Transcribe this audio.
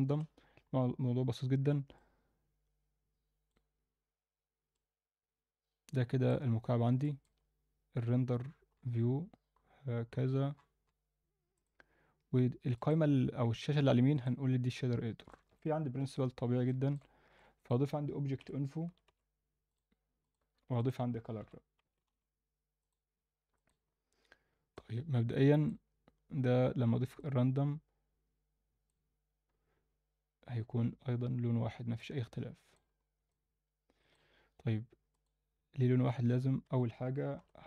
راندوم، الموضوع بسيط جدا. ده كده المكعب عندي، الريندر فيو هكذا، والقائمة او الشاشة اللي على اليمين هنقول دي الشيدر ايديتور. في عندي برنسبل طبيعي جدا، فهضيف عندي اوبجكت انفو وهضيف عندي كلر. طيب مبدئيا ده لما اضيف الراندوم هيكون ايضا لون واحد، مفيش اي اختلاف. طيب ليه لون واحد؟ لازم اول حاجة